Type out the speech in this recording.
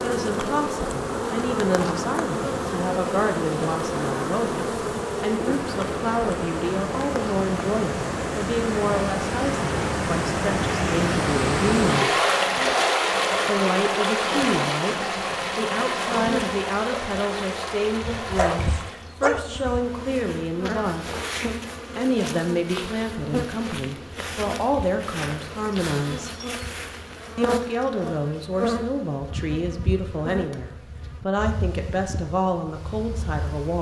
It is impossible, and even undesirable, to have a garden in blossom alone, and groups of flower beauty are all the more enjoyable for being more or less isolated by stretches of intervening green. The light of a keen light, the outside of the outer petals are stained with red, first showing clearly in the dark. Any of them may be planted in company, for all their colors harmonize. The oak elder rose or snowball tree is beautiful anywhere, but I think it best of all on the cold side of a wall.